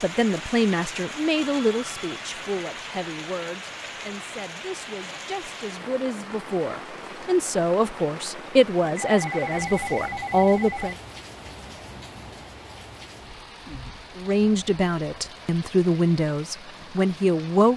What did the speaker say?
But then the Playmaster made a little speech full of heavy words and said this was just as good as before. And so, of course, it was as good as before. All the presents ranged about it and through the windows. When he awoke,